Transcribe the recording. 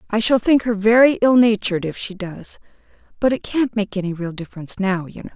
I shall think her very ill-natured if she does. But it can't make any real difference now, you know.